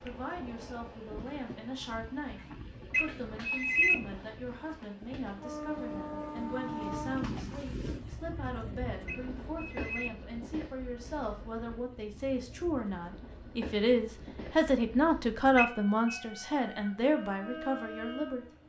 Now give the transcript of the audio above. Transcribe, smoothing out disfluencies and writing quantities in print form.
Provide yourself with a lamp and a sharp knife. Put them in concealment that your husband may not discover them, and when he is sound asleep, slip out of bed, bring forth your lamp, and see for yourself whether what they say is true or not. If it is, hesitate not to cut off the monster's head and thereby recover your liberty."